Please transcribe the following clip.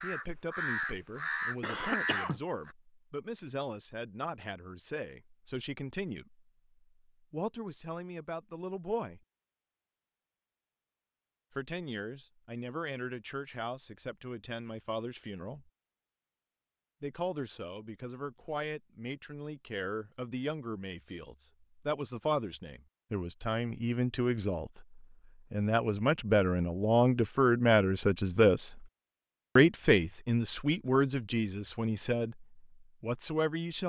He had picked up a newspaper and was apparently absorbed, but Mrs. Ellis had not had her say, so she continued. Walter was telling me about the little boy. For 10 years, I never entered a church house except to attend my father's funeral. They called her so because of her quiet, matronly care of the younger Mayfields. That was the father's name. There was time even to exult, and that was much better in a long-deferred matter such as this. Great faith in the sweet words of Jesus when he said, Whatsoever ye shall